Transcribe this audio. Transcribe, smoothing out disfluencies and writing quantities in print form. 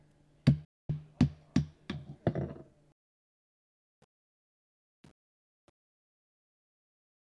(no speech)